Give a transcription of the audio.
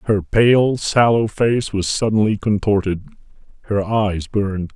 Her pale, sallow face was suddenly contorted. Her eyes burned.